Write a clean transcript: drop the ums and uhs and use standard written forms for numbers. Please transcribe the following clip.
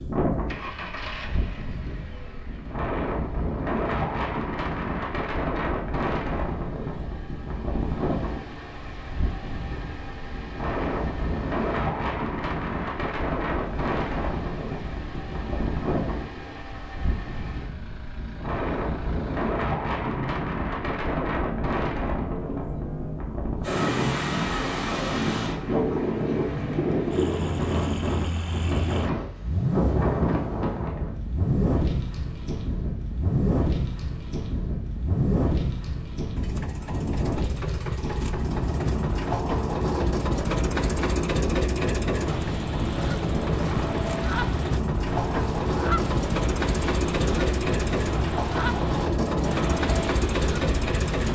(no speech)